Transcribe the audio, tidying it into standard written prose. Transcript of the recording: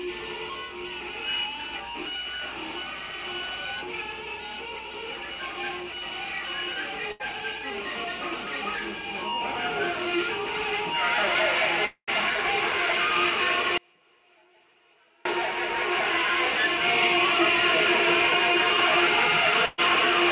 (no speech)